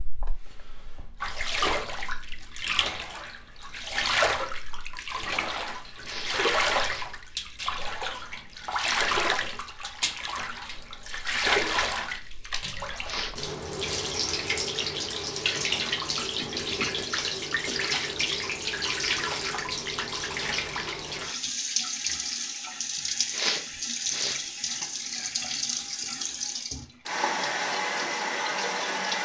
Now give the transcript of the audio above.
(no speech)